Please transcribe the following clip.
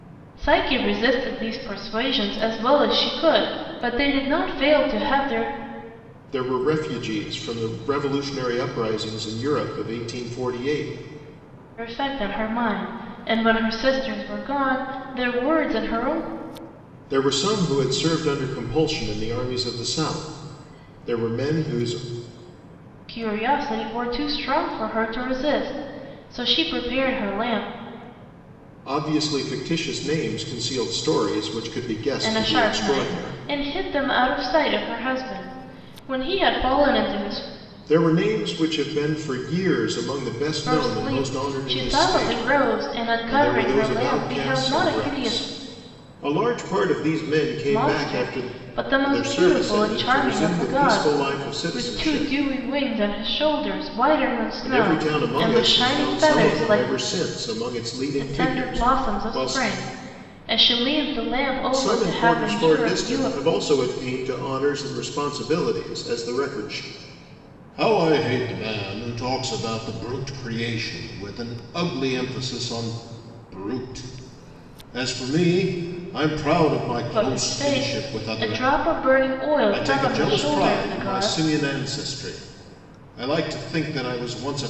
Psyche resisted these persuasions as well as she could, but they did not fail to have There were refugees from the revolutionary uprisings in Europe of 1848. Effect on her mind, and when her sisters were gone, their words in her own. There were some who had served under compulsion in the armies of the South. There were men whose curiosity were too strong for her to resist, so she prepared her lamp. Obviously fictitious names concealed stories which could be guessed to be extraordinary, and hid them out of sight of her husband. When he had fallen into his There were names which have been for years among the best known and most honored in this state. She silently rose, and uncovering her lamp, beheld not a hideous. A large part of these men came back after but the most beautiful and charming of the gods, with 2 dewy wings on his shoulders, whiter than snow, and with shining feathers like the tender blossoms of spring. As she leaned the lamp over to have them far distant have also attained to honors and responsibilities, as the record shows. How I hate the man who talks about the brute creation with an ugly emphasis on brute. As for me, I'm proud of my close kinship with other. A drop of burning oil I take a jealous pride in my simian ancestry. I like to think that I was once a